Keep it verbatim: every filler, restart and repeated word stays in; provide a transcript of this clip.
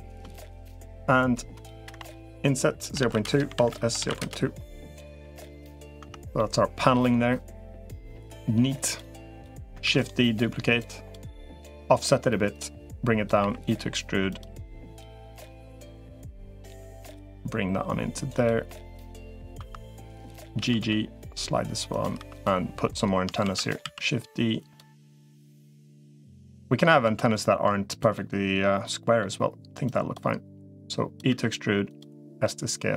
and inset zero point two, Alt S zero point two. That's our paneling there. Neat. Shift D, duplicate. Offset it a bit. Bring it down. E to extrude. Bring that one into there. G G. Slide this one and put some more antennas here. Shift D. We can have antennas that aren't perfectly uh, square as well. I think that'll look fine. So E to extrude. S to scale.